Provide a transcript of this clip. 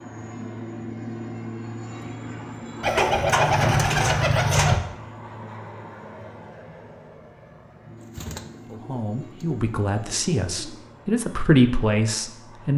Home, you will be glad to see us. It is a pretty place, and